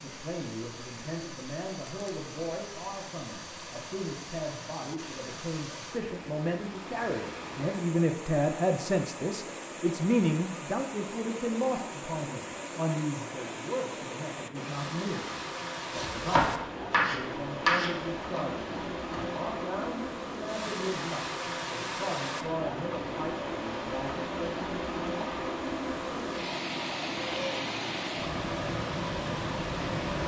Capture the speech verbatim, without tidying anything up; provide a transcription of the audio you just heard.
Plainly, with the intent of the man to hurl the boy far from him as soon as Tad's body should have attained sufficient momentum to carry it. And even if Tad had sensed this, its meaning doubtless would have been lost upon him on these very words to the heck of his mountaineers. But he was unashamedly startled. Off round, Tad had moved much, but his party saw in him a type of Walter Frederick.